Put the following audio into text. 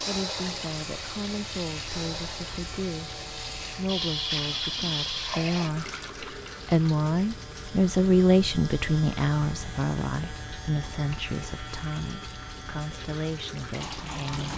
It has been said that common souls do just what they do, nobler souls because they are. And why? There's a relation between the hours of our life and the centuries of time, a constellation of it, hanging